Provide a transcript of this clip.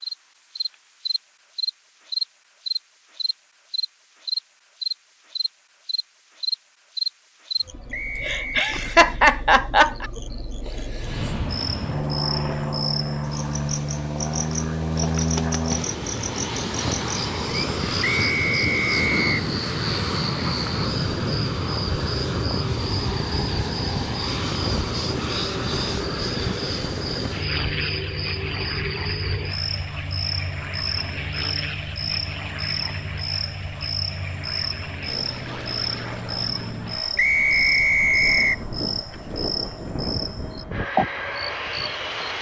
(no speech)